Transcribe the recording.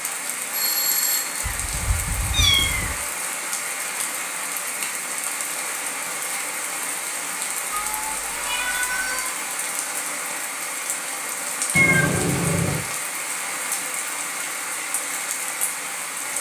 (no speech)